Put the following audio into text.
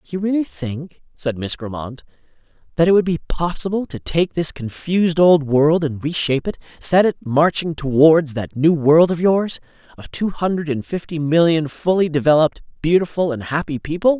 "You really think," said Miss Gramont, "that it would be possible to take this confused old world and reshape it, set it marching towards that new world of yours, of 250 million fully developed, beautiful, and happy people?"